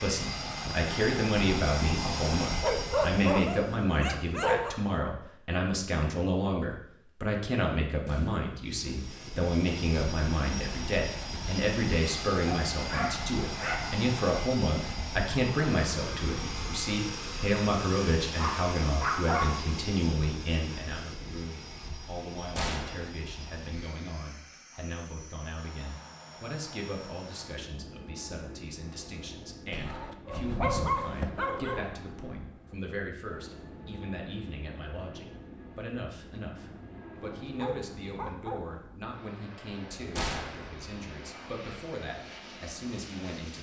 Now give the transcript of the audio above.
Listen, I carried the money about me a whole month. I may make up my mind to give it back tomorrow, and I'm a scoundrel no longer. But I cannot make up my mind, you see, though I'm making up my mind every day, and every day spurring myself on to do it. And yet for a whole month, I can't bring myself to it. You see, Hail Makarovich and Kalganov, who had been continually in and out of the room all the while the interrogation had been going on, had now both gone out again. Let us give up all discussions of these subtleties and distinctions, and, if you will be so kind, get back to the point, from the very first, even that evening at my lodging. But enough. But he noticed the open door, not when he came to after his injuries, but before that, as soon as he went into